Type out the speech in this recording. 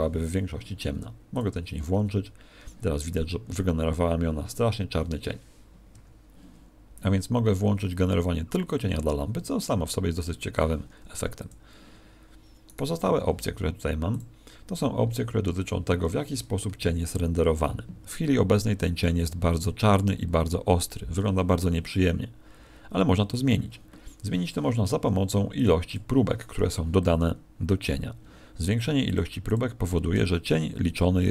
byłaby w większości ciemna. Mogę ten cień włączyć. Teraz widać, że wygenerowała mi ona strasznie czarny cień. A więc mogę włączyć generowanie tylko cienia dla lampy, co samo w sobie jest dosyć ciekawym efektem. Pozostałe opcje, które tutaj mam, to są opcje, które dotyczą tego, w jaki sposób cień jest renderowany. W chwili obecnej ten cień jest bardzo czarny i bardzo ostry. Wygląda bardzo nieprzyjemnie. Ale można to zmienić. Zmienić to można za pomocą ilości próbek, które są dodane do cienia. Zwiększenie ilości próbek powoduje, że cień liczony